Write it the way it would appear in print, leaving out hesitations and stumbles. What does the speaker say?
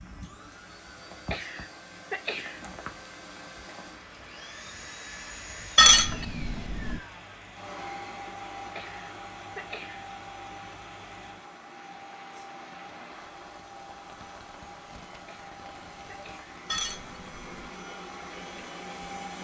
(no speech)